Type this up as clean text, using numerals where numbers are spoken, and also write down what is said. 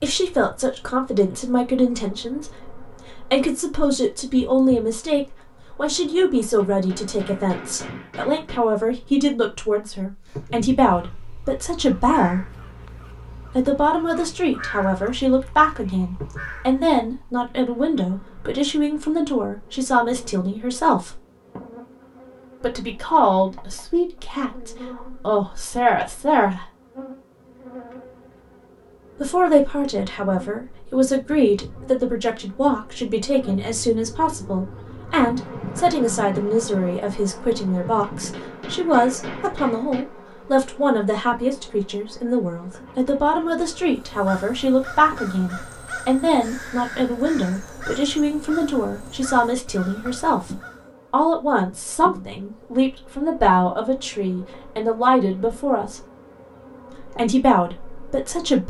If she felt such confidence in my good intentions, and could suppose it to be only a mistake, why should you be so ready to take offense? At length, however, he did look towards her, and he bowed, but such a bow! At the bottom of the street, however, she looked back again, and then, not at a window, but issuing from the door, she saw Miss Tilney herself. But to be called a sweet cat! Oh, Sarah, Sarah! Before they parted, however, it was agreed that the projected walk should be taken as soon as possible, and, setting aside the misery of his quitting their box, she was, upon the whole, left one of the happiest creatures in the world. At the bottom of the street, however, she looked back again, and then, not at a window, but issuing from the door, she saw Miss Tilney herself. All at once, something leaped from the bough of a tree and alighted before us, and he bowed, but such a